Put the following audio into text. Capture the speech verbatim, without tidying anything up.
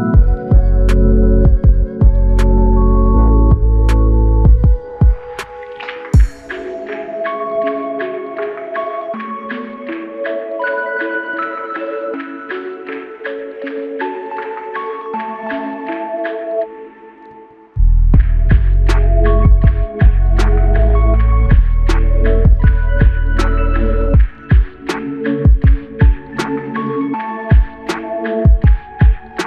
(no speech)